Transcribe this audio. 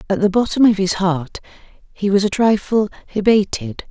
At the bottom of his heart he was a trifle abated.